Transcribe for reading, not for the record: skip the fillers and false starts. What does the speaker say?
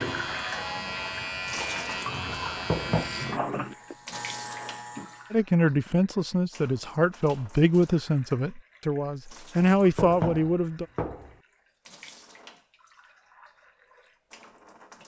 And her defenselessness, that his heart felt big with a sense of it, there was, and how he thought what he would have done.